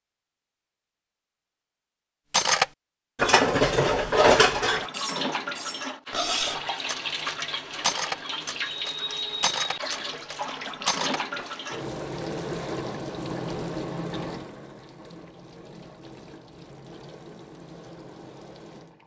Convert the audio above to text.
(no speech)